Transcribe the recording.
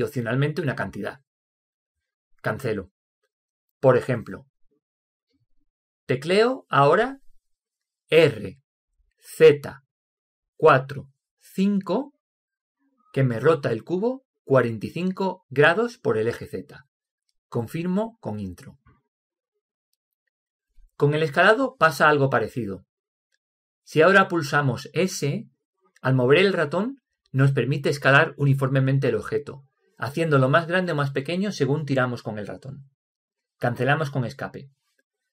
opcionalmente una cantidad. Cancelo. Por ejemplo, tecleo ahora RZ45 que me rota el cubo 45 grados por el eje Z. Confirmo con intro. Con el escalado pasa algo parecido. Si ahora pulsamos S, al mover el ratón nos permite escalar uniformemente el objeto, haciéndolo más grande o más pequeño según tiramos con el ratón. Cancelamos con escape.